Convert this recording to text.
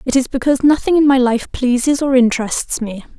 It is because nothing in my life pleases or interests me.